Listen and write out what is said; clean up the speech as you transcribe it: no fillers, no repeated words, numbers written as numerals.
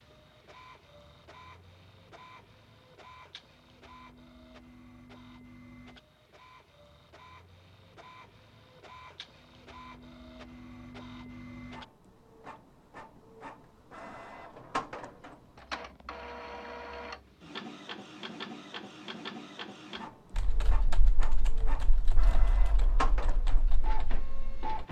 (no speech)